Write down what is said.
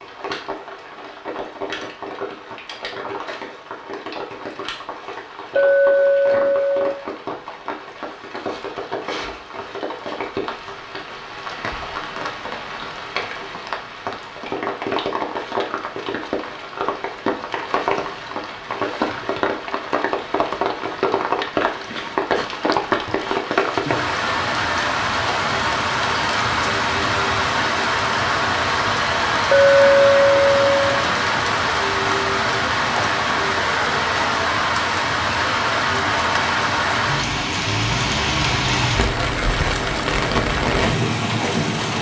(no speech)